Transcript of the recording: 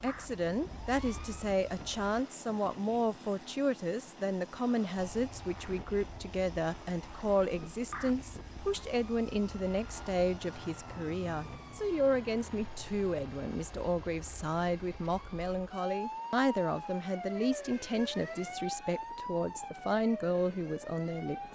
Accident, that is to say, a chance somewhat more fortuitous than the common hazards which we group together and call existence, pushed Edwin into the next stage of his career. "So you're against me too, Edwin?" Mr Orgreave sighed with mock melancholy. Neither of them had the least intention of disrespect towards the fine girl who was on their lips.